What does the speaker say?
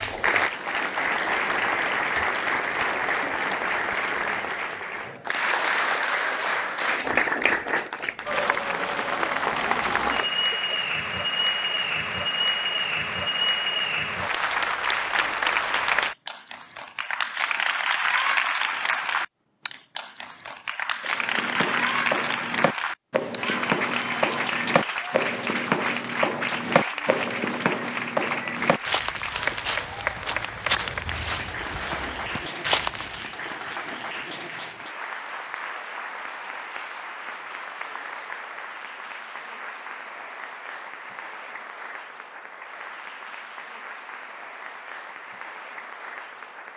(no speech)